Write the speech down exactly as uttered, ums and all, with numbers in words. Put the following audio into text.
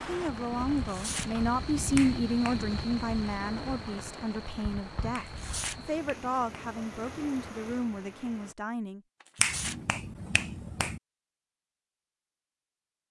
King of the long ago may not be seen eating or drinking by man or beast under pain of death. A favorite dog having broken into the room where the king was dining,